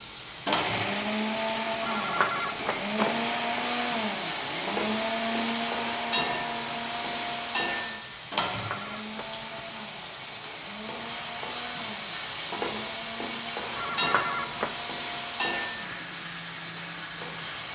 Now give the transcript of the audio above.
(no speech)